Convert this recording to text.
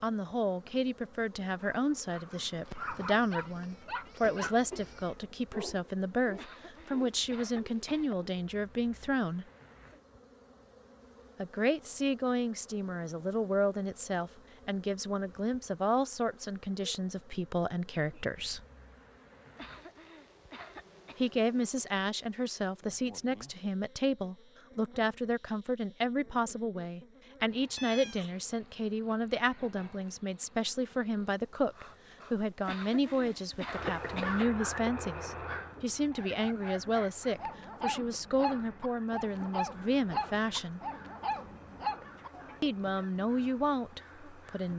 On the whole, Katy preferred to have her own side of the ship, the downward one, for it was less difficult to keep herself in the berth, from which she was in continual danger of being thrown. A great sea-going steamer is a little world in itself, and gives one a glimpse of all sorts and conditions of people and characters. He gave Mrs. Ashe and herself the seats next to him at table, looked after their comfort in every possible way, and each night at dinner sent Katy one of the apple dumplings made specially for him by the cook, who had gone many voyages with the captain and knew his fancies. She seemed to be angry as well as sick, for she was scolding her poor mother in the most vehement fashion. "Indeed, Mum, no you won't," put in